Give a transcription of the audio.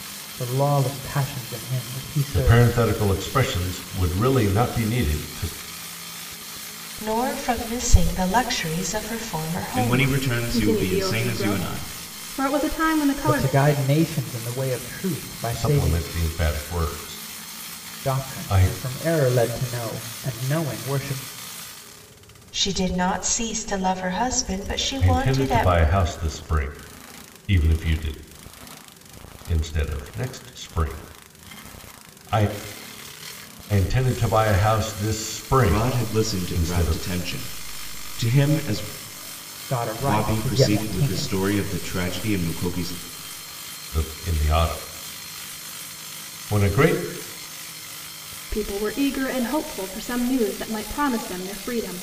the law of passions in him. The parenthetical expressions would really not be needed nor from missing the luxuries of her former home. And when he returns, he will be as sane as you and I. For it was a time when the color... But to guide nations in the way of truth by supplement the emphatic words. Doctrine from error led to know, and knowing worship. She did not cease to love her husband, but she wanted to buy a house this spring, even if you did, instead of next spring. I intended to buy a house this spring. Rod had listened in rapt attention. To him, as Bobby proceeded with the story of the tragedy in Mukoki's in the autumn, when a great people were eager and hopeful for some news that might promise them their freedom.